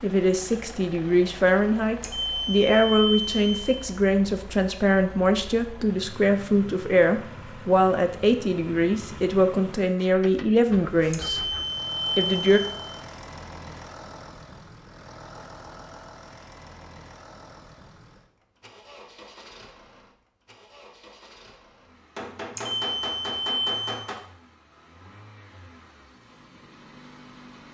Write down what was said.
If it is 60 degrees Fahrenheit, the air will retain 6 grains of transparent moisture to the square foot of air, while at 80 degrees it will contain nearly 11 grains. If the jerk